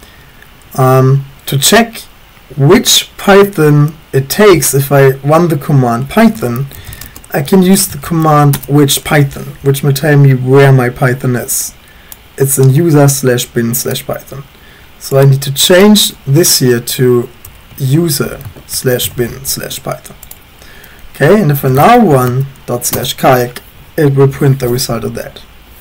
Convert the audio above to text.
to check which Python it takes if I run the command Python, I can use the command which Python, which will tell me where my Python is. It's in user/bin/python. So I need to change this here to user/bin/python. Okay, and if I now run ./calc, it will print the result of that.